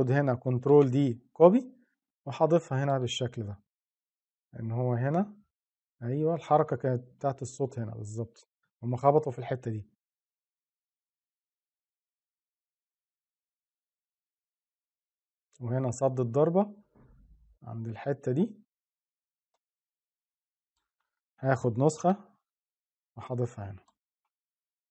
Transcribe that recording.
خد هنا كنترول دي كوبي وهضيفها هنا بالشكل ده، ان هو هنا ايوه الحركه كانت بتاعت الصوت هنا بالظبط، هما خبطوا في الحته دي. وهنا صد الضربه عند الحته دي، هاخد نسخه وهضيفها هنا.